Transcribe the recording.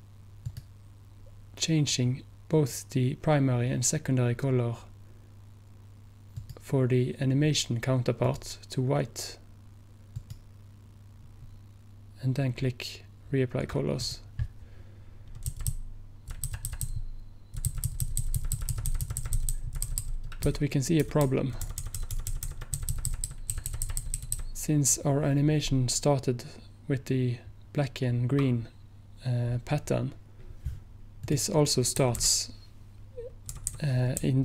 changing both the primary and secondary color for the animation counterpart to white, and then click reapply colors. But we can see a problem. Since our animation started with the black and green pattern, this also starts in